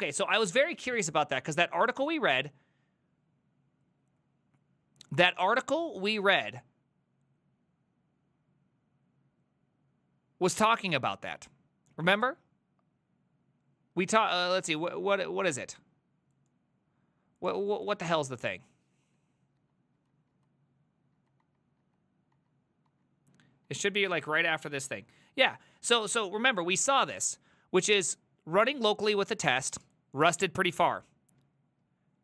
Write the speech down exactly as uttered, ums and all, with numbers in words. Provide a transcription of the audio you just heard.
Okay, so I was very curious about that because that article we read, that article we read was talking about that. Remember? We talk. Uh, let's see. What, what what is it? What, what what the hell's the thing? It should be like right after this thing. Yeah. So so remember we saw this, which is running locally with a test rusted pretty far.